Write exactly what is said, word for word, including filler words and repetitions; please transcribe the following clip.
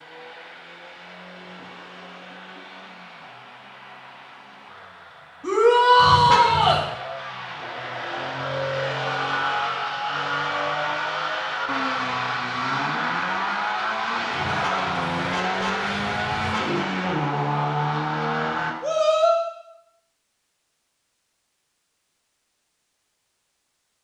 (no speech)